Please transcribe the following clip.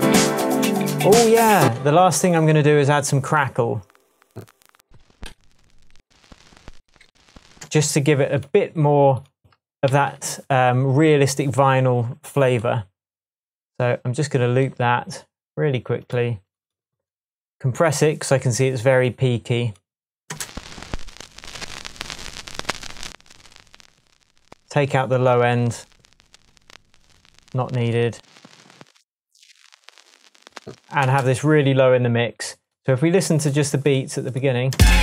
Oh yeah, the last thing I'm going to do is add some crackle. Just to give it a bit more of that realistic vinyl flavour. So I'm just going to loop that really quickly. Compress it because I can see it's very peaky. Take out the low end. Not needed. And have this really low in the mix. So if we listen to just the beats at the beginning.